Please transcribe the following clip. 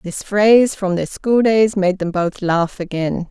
This phrase from their school days made them both laugh again.